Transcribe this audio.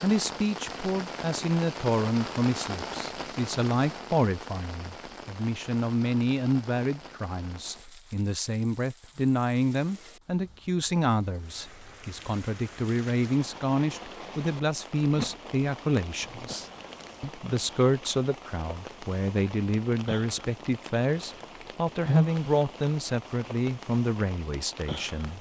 and his speech poured as in a torrent from his lips. It's alike horrifying, admission of many and varied crimes, in the same breath denying them and accusing others, his contradictory ravings garnished with the blasphemous ejaculations. The skirts of the crowd, where they delivered their respective fares, after having brought them separately from the railway station.